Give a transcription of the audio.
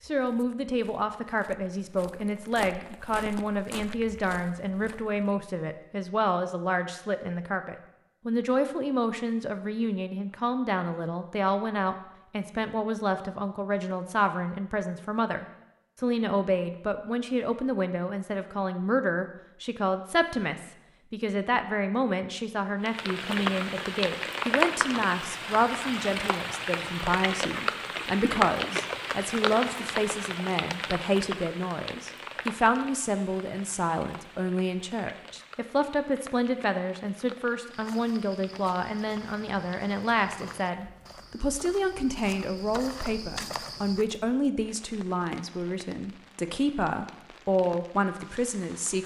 Cyril moved the table off the carpet as he spoke, and its leg caught in one of Anthea's darns and ripped away most of it, as well as a large slit in the carpet. When the joyful emotions of reunion had calmed down a little, they all went out and spent what was left of Uncle Reginald's sovereign and presents for Mother. Selina obeyed, but when she had opened the window, instead of calling murder, she called Septimus, because at that very moment she saw her nephew coming in at the gate. He went to mass rather from gentleness than from piety, and because, as he loved the faces of men, but hated their noise, he found them assembled and silent only in church. It fluffed up its splendid feathers, and stood first on one gilded claw, and then on the other, and at last it said, The postilion contained a roll of paper, on which only these 2 lines were written. The keeper, or one of the prisoners,